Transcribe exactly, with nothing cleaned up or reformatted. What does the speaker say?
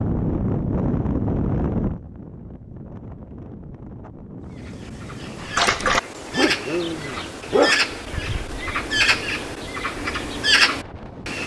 (no speech)